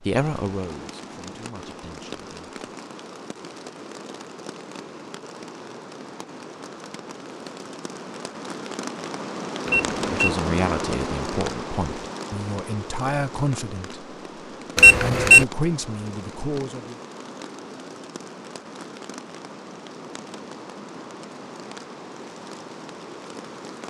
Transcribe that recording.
The error arose from too much attention. Which was in reality the important point. You are entire confident, and to acquaint me with the cause of your...